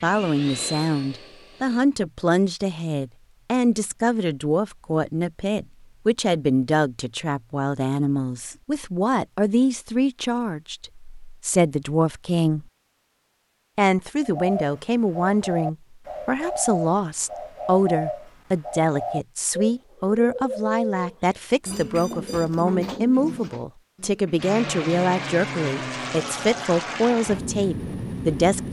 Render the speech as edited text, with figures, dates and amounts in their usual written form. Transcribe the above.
Following the sound, the hunter plunged ahead and discovered a dwarf caught in a pit, which had been dug to trap wild animals. "With what are these three charged?" said the Dwarf King. And through the window came a wandering, perhaps a lost, odor, a delicate, sweet odor of lilac that fixed the broker for a moment immovable. Tigger began to reel out jerkily its fitful coils of tape. The desk